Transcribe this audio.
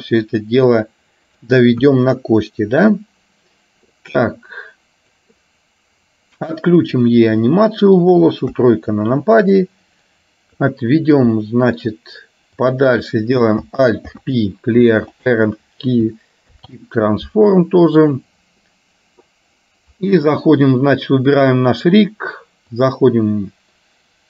все это дело доведем на кости, да? Так. Отключим ей анимацию волосу. 3 на нампаде. Отведем, значит, подальше. Сделаем Alt-P, Clear Parent Keep Transform тоже. И заходим, значит, выбираем наш риг. Заходим